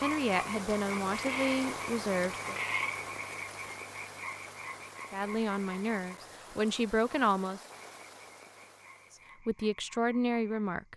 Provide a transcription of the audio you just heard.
Henriette had been unwontedly reserved, badly on my nerves, when she broke an almost with the extraordinary remark,